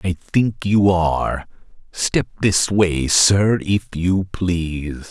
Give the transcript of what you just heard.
I think you are. Step this way, sir, if you please.